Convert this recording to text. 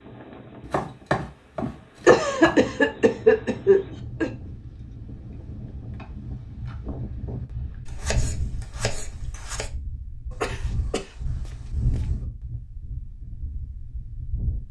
(no speech)